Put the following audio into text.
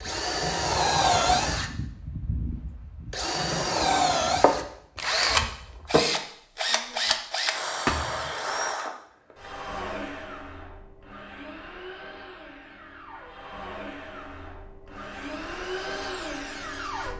(no speech)